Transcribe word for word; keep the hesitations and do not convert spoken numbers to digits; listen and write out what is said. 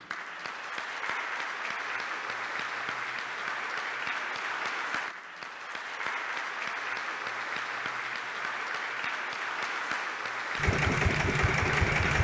(no speech)